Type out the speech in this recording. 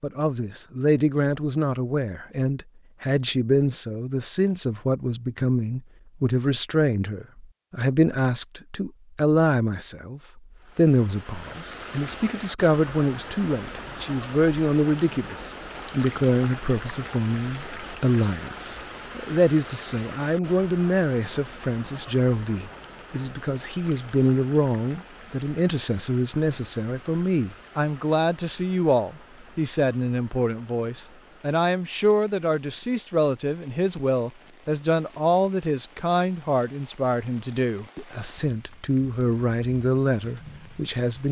But of this Lady Grant was not aware, and, had she been so, the sense of what was becoming would have restrained her. I have been asked to ally myself. Then there was a pause, and the speaker discovered when it was too late that she was verging on the ridiculous in declaring her purpose of forming an alliance. That is to say, I am going to marry Sir Francis Geraldine. It is because he has been in the wrong that an intercessor is necessary for me. I am glad to see you all, he said in an important voice, and I am sure that our deceased relative in his will has done all that his kind heart inspired him to do. Assent to her writing the letter which has been